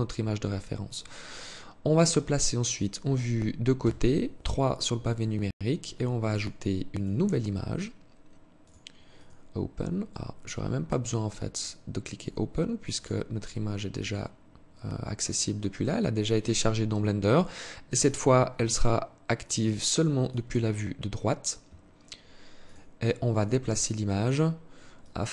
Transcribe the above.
notre image de référence. On va se placer ensuite en vue de côté, 3 sur le pavé numérique, et on va ajouter une nouvelle image. Open. J'aurais même pas besoin en fait de cliquer Open, puisque notre image est déjà accessible depuis là. Elle a déjà été chargée dans Blender. Et cette fois, elle sera active seulement depuis la vue de droite. Et on va déplacer l'image